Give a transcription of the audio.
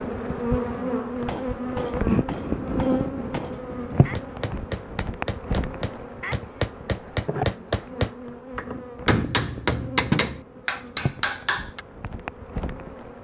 (no speech)